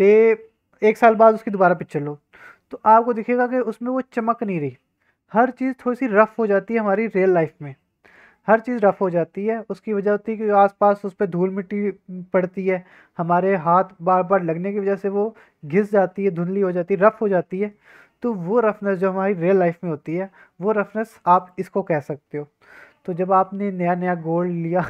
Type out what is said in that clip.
1 साल बाद उसकी दोबारा पिक्चर लो तो आपको दिखेगा कि उसमें वो चमक नहीं रही। हर चीज़ थोड़ी सी रफ़ हो जाती है, हमारी रियल लाइफ में हर चीज़ रफ़ हो जाती है। उसकी वजह होती है कि आसपास उस पर धूल मिट्टी पड़ती है, हमारे हाथ बार बार लगने की वजह से वो घिस जाती है, धुंधली हो जाती है, रफ़ हो जाती है। तो वो रफनेस जो हमारी रियल लाइफ में होती है वो रफनेस आप इसको कह सकते हो। तो जब आपने नया नया गोल्ड लिया